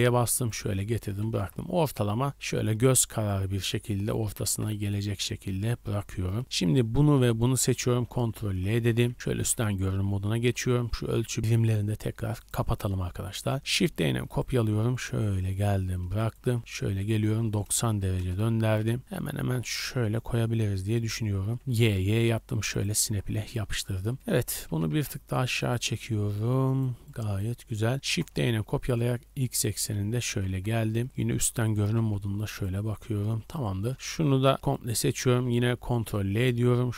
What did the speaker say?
bastım, şöyle getirdim, bıraktım. Ortalama şöyle göz kararı bir şekilde ortasına gelecek şekilde bırakıyorum. Şimdi bunu ve bunu seçiyorum. Ctrl L dedim. Şöyle üstten görünüm moduna geçiyorum. Şu ölçü birimlerini de tekrar kapatalım arkadaşlar. Shift D'yle kopyalıyorum. Şöyle geldim, bıraktım. Şöyle geliyorum, 90 derece döndürdüm. Hemen şöyle koyabiliriz diye düşünüyorum. Y yaptım. Şöyle snap ile yapıştırdım. Evet, bunu bir tık daha aşağı çekiyorum. Gayet güzel. Shift D'yle kopyalayarak X ekseninde şöyle geldim. Yine üstten görünüm modunda şöyle bakıyorum. Tamamdır. Şunu da komple seçiyorum. Yine Ctrl L diyorum.